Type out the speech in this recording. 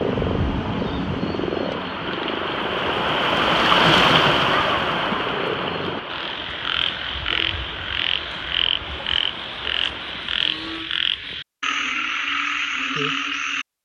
(no speech)